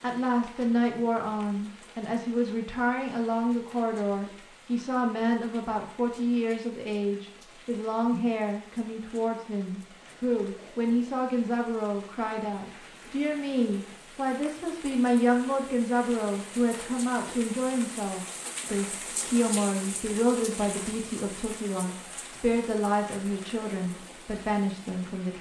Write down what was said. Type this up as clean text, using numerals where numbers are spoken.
At last the night wore on, and as he was retiring along the corridor, he saw a man of about 40 years of age, with long hair, coming towards him, who, when he saw Genzaburo, cried out, "Dear me! Why, this must be my young lord Genzaburo, who had come out to enjoy himself." But Kiyomori, bewildered by the beauty of Tokiwa, spared the lives of his children, but banished them from the